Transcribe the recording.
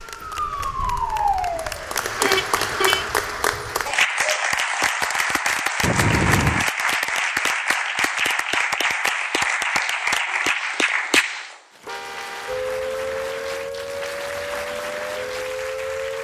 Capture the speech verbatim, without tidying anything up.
(no speech)